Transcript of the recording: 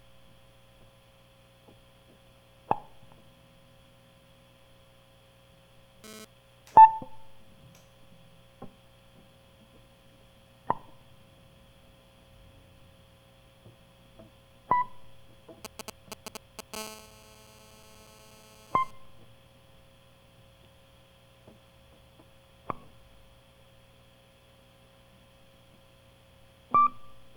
(no speech)